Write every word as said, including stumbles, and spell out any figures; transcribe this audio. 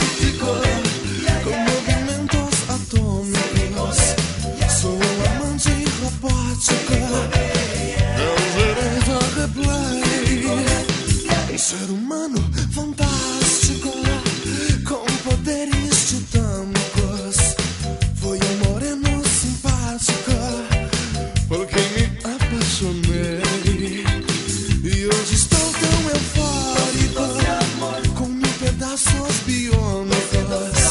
con movimentos atómicos, soamente robótica, algoritmo replay, un ser humano fantástico, com poderes titânicos, foi um moreno simpático, por quem me apaixonei, e hoje estou tão eufórico, com mil pedaços biônicos.